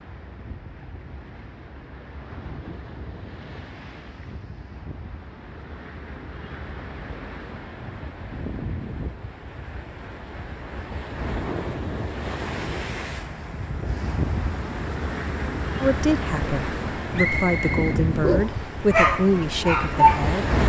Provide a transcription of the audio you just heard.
"Oh, it did happen," replied the golden bird, with a gloomy shake of the head.